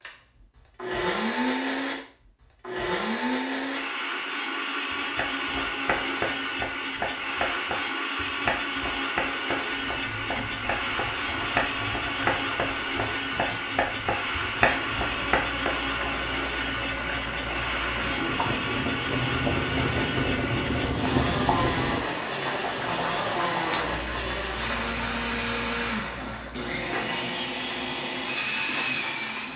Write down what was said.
(no speech)